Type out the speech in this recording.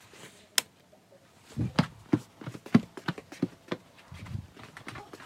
(no speech)